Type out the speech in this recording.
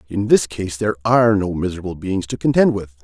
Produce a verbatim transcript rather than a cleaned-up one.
In this case, there are no miserable beings to contend with.